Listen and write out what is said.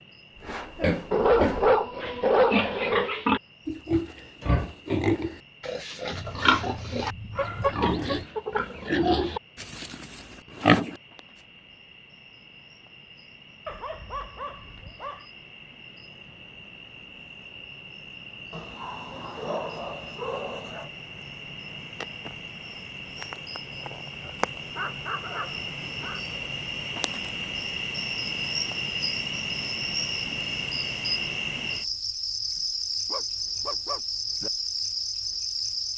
(no speech)